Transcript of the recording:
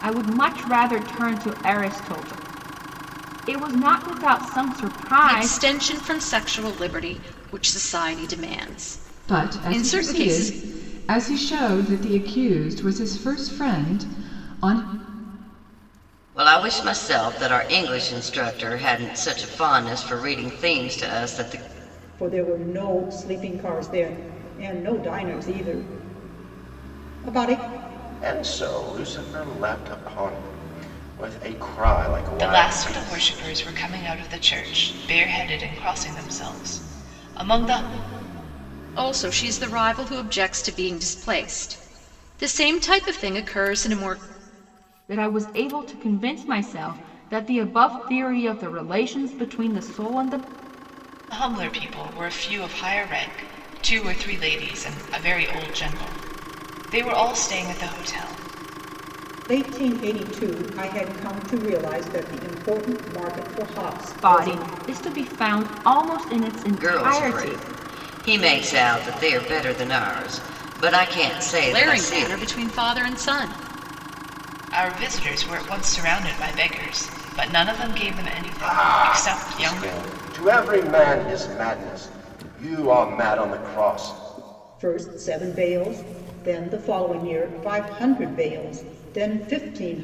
I would much rather turn to Aristotle. It was not without some surprise. The extension from sexual liberty which society demands. But as in certain cases, as he showed that the accused was his first friend on... Well, I wish myself that our English instructor hadn't such a fondness for reading themes to us that the... For there were no sleeping cars there, and no diners either. A body. And so Lucifer leapt upon him with a cry like a wild... The last of the worshippers were coming out of the church, bareheaded and crossing themselves. Among them... Also, she's the rival who objects to being displaced. The same type of thing occurs in a more... That I was able to convince myself that the above theory of the relations between the soul and the humbler people were a few of higher rank, 2 or 3 ladies and a very old general. They were all staying at the hotel. 1882, I had come to realize that the important market for hops body is to be found almost in its entirety. He makes out that they are better than ours, but I can't say that I see it. Between father and son. Our visitors were at once surrounded by beggars, but none of them gave them anything, except younger. To every man his madness. You are mad on the cross. First 7 bales, then the following year 500 bales, then 1,500.